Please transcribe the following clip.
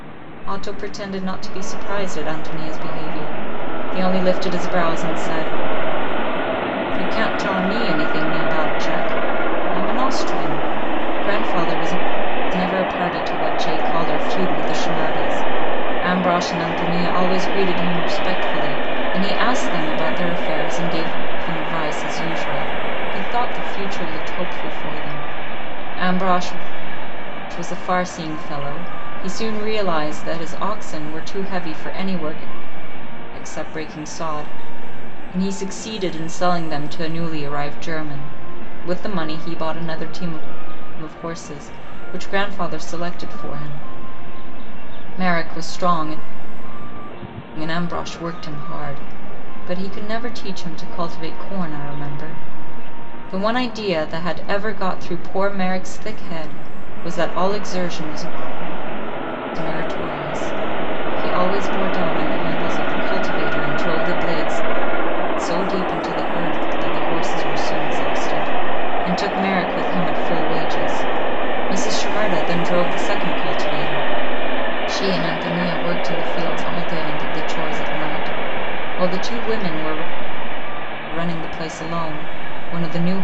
Otto pretended not to be surprised at Ántonia's behavior. He only lifted his brows and said, "You can't tell me anything new about Czech. I'm an Austrian. Grandfather was never a party to what Jay called our feud with the Shimerdas. Ambrosch and Ántonia always greeted him respectfully, and he asked them about their affairs and gave them advice as usual. He thought the future looked hopeful for them. Ambrosch was a far-seeing fellow. He soon realized that his oxen were too heavy for any work except breaking sod, and he succeeded in selling them to a newly arrived German. With the money he bought another team of horses, which grandfather selected for him. Marek was strong, and Ambrosch worked him hard, but he could never teach him to cultivate corn, I remember. The one idea that had ever got through poor Marek's thick head was that all exertion was meritorious. He always bore down on the handles of the cultivator and drove the blades so deep into the earth that the horses were soon exhausted, and took Marek with him at full wages. Mrs. Shimerda then drove the second cultivator. She and Ántonia worked in the fields all day and did the chores at night. While the two women were running the place alone, one of the new